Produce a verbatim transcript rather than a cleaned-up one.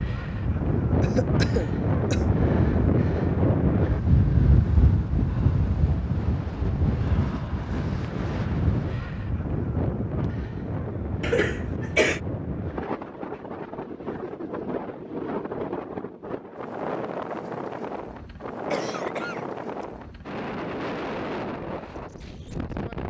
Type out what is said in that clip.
(no speech)